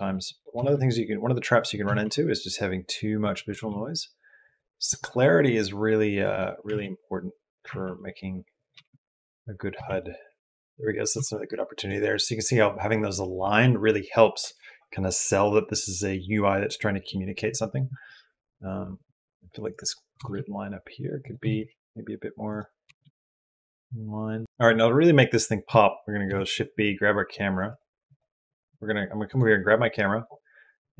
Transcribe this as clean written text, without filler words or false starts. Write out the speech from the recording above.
sometimes one of the traps you can run into is just having too much visual noise. So clarity is really really important for making a good HUD. There we go. So that's another good opportunity there. So you can see how having those aligned really helps kind of sell that this is a UI that's trying to communicate something. I feel like this grid line up here could be maybe a bit more in line. All right, now to really make this thing pop, we're going to go Shift B, grab our camera. I'm going to come over here and grab my camera,